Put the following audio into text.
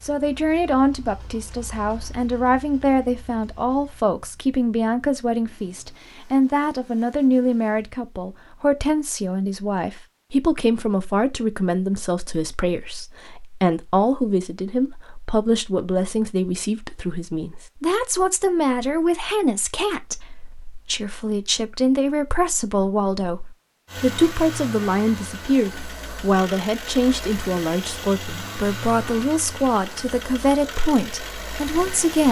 So they journeyed on to Baptista's house, and arriving there they found all folks keeping Bianca's wedding feast, and that of another newly married couple, Hortensio and his wife. People came from afar to recommend themselves to his prayers, and all who visited him published what blessings they received through his means. "That's what's the matter with Hannah's cat," cheerfully chipped in the irrepressible Waldo. The 2 parts of the lion disappeared, while the head changed into a large scorpion. Bert brought the little squad to the coveted point, and once again